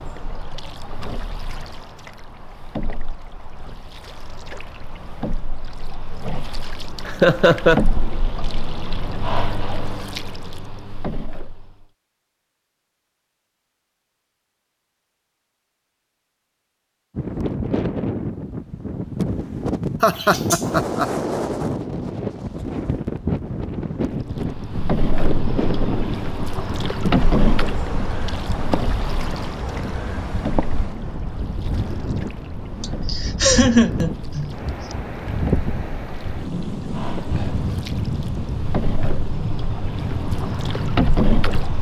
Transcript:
(no speech)